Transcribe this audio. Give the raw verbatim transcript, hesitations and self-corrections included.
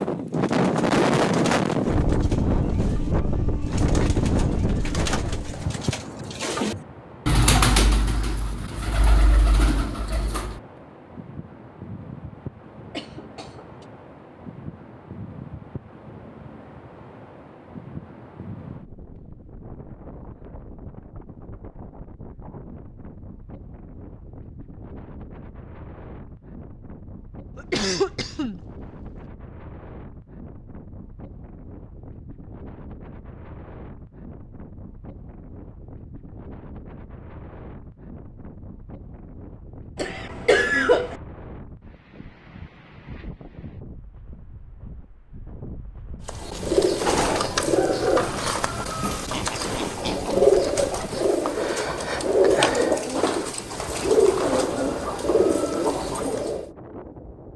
(no speech)